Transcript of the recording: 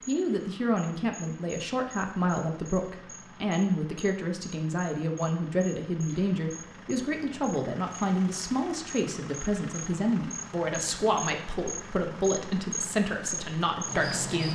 He knew that the Huron encampment lay a short half-mile up the brook, and, with the characteristic anxiety of one who dreaded a hidden danger, he was greatly troubled at not finding the smallest trace of the presence of his enemy. Boy, a squaw might put a bullet into the center of such a knot of dark skin.